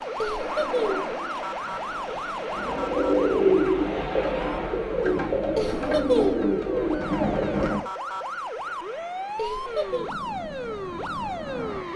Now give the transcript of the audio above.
(no speech)